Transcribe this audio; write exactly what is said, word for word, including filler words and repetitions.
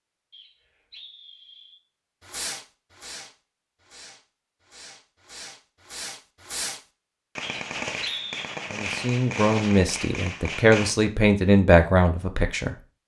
Scene grown misty, like the carelessly painted-in background of a picture.